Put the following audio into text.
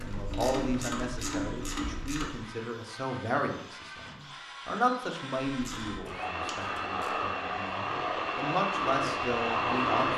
All these unnecessaries, which we consider as so very necessary, are not such mighty evils in respect to this, and much less still any harmful